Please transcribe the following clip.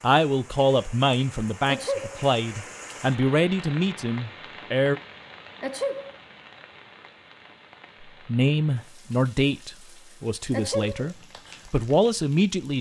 I will call up mine from the banks of the Clyde and be ready to meet him ere... Name nor date was to this letter, but Wallace immediately